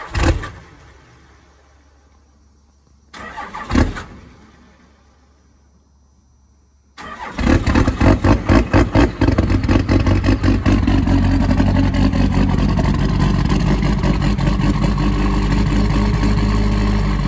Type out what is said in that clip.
(no speech)